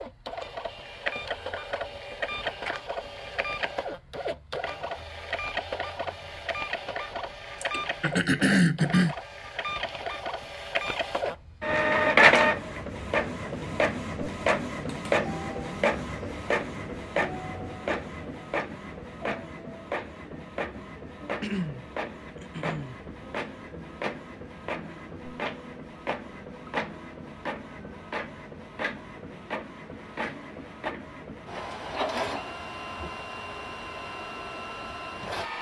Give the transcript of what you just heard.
(no speech)